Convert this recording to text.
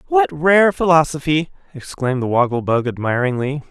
"What rare philosophy!" exclaimed the Woggle Bug admiringly.